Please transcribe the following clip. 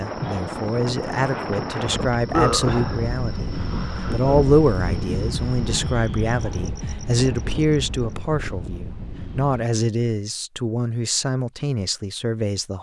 therefore, is adequate to describe absolute reality. But all lower ideas only describe reality as it appears to a partial view, not as it is to one who simultaneously surveys the